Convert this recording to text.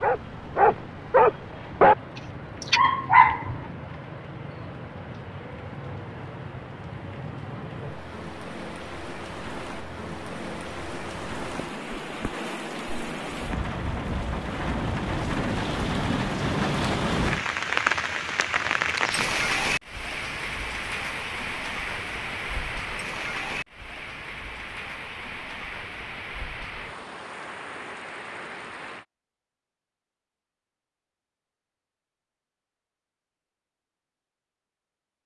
(no speech)